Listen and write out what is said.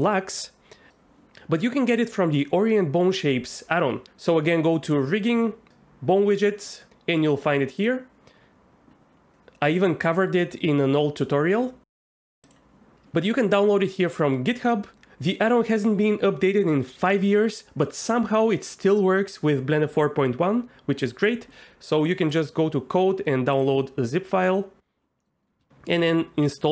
lax, but you can get it from the Orient Bone Shapes add-on. So again, go to Rigging, Bone Widgets, and you'll find it here. I even covered it in an old tutorial, but you can download it here from GitHub. The add-on hasn't been updated in 5 years, but somehow it still works with Blender 4.1, which is great. So you can just go to code and download a zip file and then install